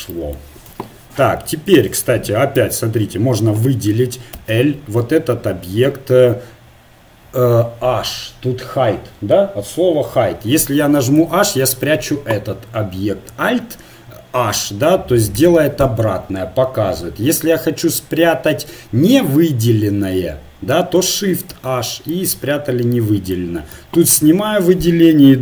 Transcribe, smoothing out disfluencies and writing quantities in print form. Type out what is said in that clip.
шло. Так, теперь, кстати, опять, смотрите, можно выделить L, вот этот объект H, тут height, да, от слова height. Если я нажму H, я спрячу этот объект. Alt, H, да, то есть делает обратное, показывает. Если я хочу спрятать не выделенное, да, то Shift H и спрятали невыделенное. Тут снимаю выделение.